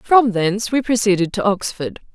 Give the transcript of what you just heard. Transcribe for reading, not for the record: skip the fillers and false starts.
From thence we proceeded to Oxford.